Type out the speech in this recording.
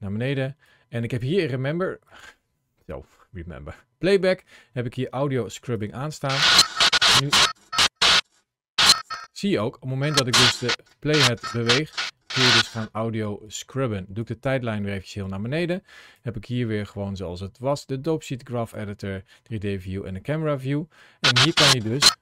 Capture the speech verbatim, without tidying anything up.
naar beneden. En ik heb hier remember, oh, remember, playback, heb ik hier audio scrubbing aanstaan. Nu zie je ook, op het moment dat ik dus de playhead beweeg, kun je dus gaan audio scrubben. Doe ik de tijdlijn weer eventjes heel naar beneden. Heb ik hier weer gewoon zoals het was, de Dopesheet Graph Editor, drie D View en de Camera View. En hier kan je dus